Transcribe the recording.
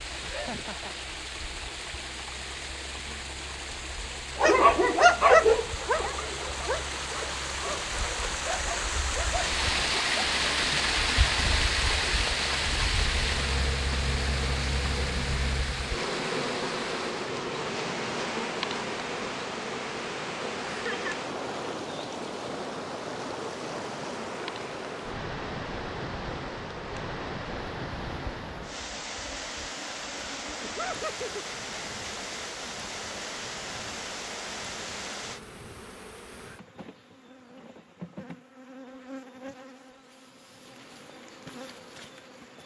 (no speech)